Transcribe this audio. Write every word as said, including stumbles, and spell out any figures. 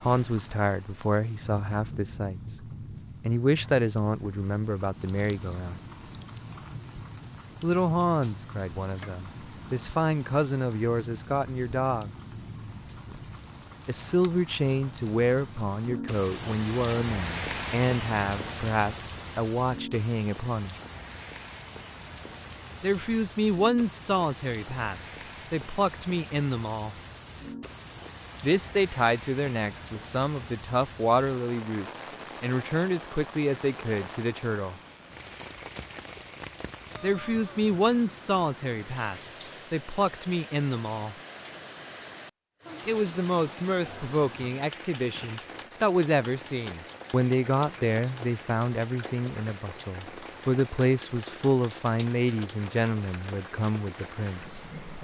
Hans was tired before he saw half the sights, and he wished that his aunt would remember about the merry-go-round. "Little Hans," cried one of them, "this fine cousin of yours has gotten your dog. A silver chain to wear upon your coat when you are a man, and have, perhaps, a watch to hang upon it." "They refused me one solitary pass. They plucked me in them all." This they tied to their necks with some of the tough water lily roots, and returned as quickly as they could to the turtle. "They refused me one solitary pass. They plucked me in them all." It was the most mirth-provoking exhibition that was ever seen. When they got there, they found everything in a bustle, for the place was full of fine ladies and gentlemen who had come with the prince.